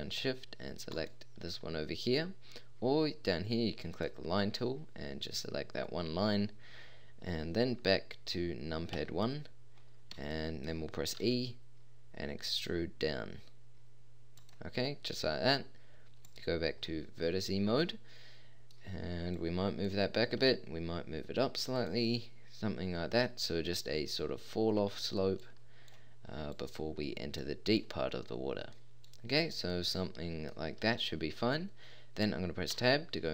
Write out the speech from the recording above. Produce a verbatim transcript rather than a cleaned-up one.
and shift and select this one over here, or down here you can click line tool and just select that one line, and then back to numpad one, and then we'll press E and extrude down. Okay, just like that. Go back to vertice mode, and we might move that back a bit, we might move it up slightly, something like that, so just a sort of fall off slope uh, before we enter the deep part of the water. Okay, so something like that should be fine. Then I'm going to press tab to go